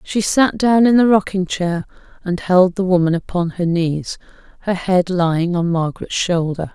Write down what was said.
She sat down in the rocking chair and held the woman upon her knees, her head lying on Margaret's shoulder.